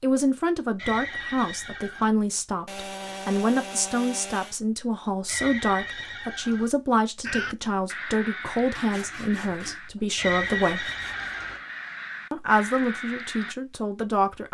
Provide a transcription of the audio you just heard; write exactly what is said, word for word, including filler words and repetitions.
It was in front of a dark house that they finally stopped, and went up the stone steps into a hall so dark that she was obliged to take the child's dirty, cold hands in hers to be sure of the way. As the literature teacher told the doctor